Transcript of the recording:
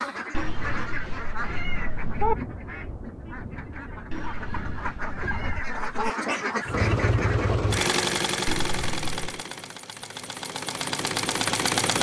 (no speech)